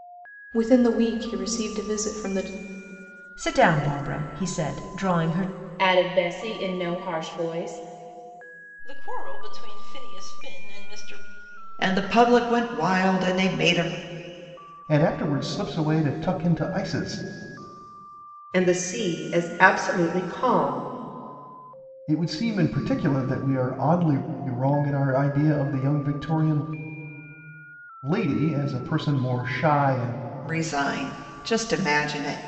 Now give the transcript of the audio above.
Within the week he received a visit from the... "Sit down, Barbara," he said, drawing her... added Bessie in no harsh voice. "The quarrel between Phineas Finn and Mr... and the public went wild and they made him... and afterwards slips away to tuck into ISIS. And the sea is absolutely calm. It would seem in particular that we are oddly wrong in our idea of the young Victorian lady as a person more shy and... Resign. Just imagine it.